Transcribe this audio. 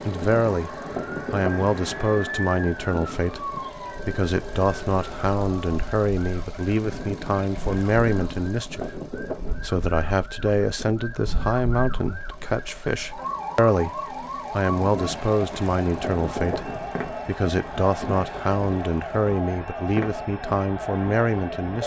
And verily, I am well disposed to mine eternal fate, because it doth not hound and hurry me, but leaveth me time for merriment and mischief, so that I have today ascended this high mountain to catch fish. Verily, I am well disposed to mine eternal fate, because it doth not hound and hurry me, but leaveth me time for merriment and mischief.